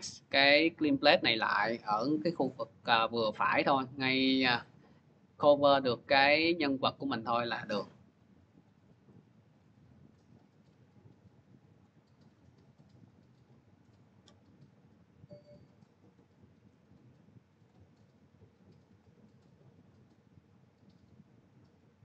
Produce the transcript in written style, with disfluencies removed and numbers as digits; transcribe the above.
cái clean plate này lại ở cái khu vực vừa phải thôi, ngay cover được cái nhân vật của mình thôi là được.